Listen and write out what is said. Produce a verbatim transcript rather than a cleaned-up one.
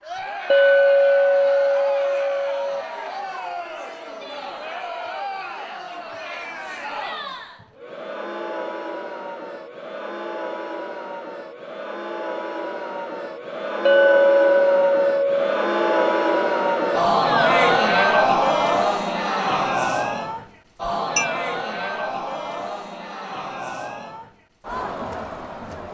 (no speech)